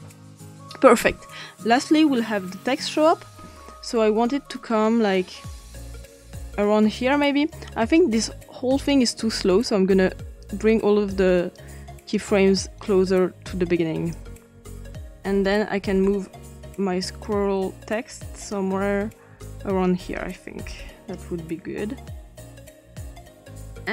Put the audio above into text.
Perfect. Lastly, we'll have the text show up. So I want it to come like around here maybe. I think this whole thing is too slow, so I'm gonna bring all of the keyframes closer to the beginning. And then I can move my scroll text somewhere around here, I think. That would be good.